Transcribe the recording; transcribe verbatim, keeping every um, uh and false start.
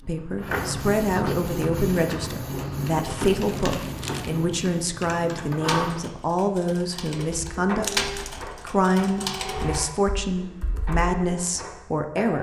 Paper spread out over the open register, that fatal book in which are inscribed the names of all those whom misconduct, crime, misfortune, madness, or error